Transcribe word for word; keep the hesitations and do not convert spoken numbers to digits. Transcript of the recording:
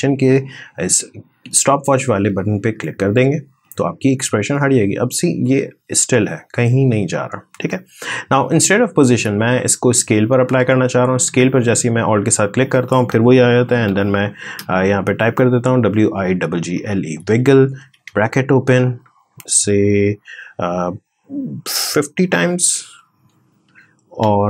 के stop watch वाले button पे क्लिक कर देंगे तो आपकी एक्सप्रेशन हट जाएगी। अब सी ये स्टिल है, कहीं नहीं जा रहा, ठीक है। नाउ इंस्टेड ऑफ पोजीशन मैं इसको स्केल पर अप्लाई करना चाह रहा हूँ। स्केल पर जैसे ही मैं ऑल्ट के साथ क्लिक करता हूँ फिर वही आ जाता है, एंड देन मैं यहाँ पे टाइप कर देता हूँ W I double G L E wiggle, bracket open से फिफ्टी टाइम्स और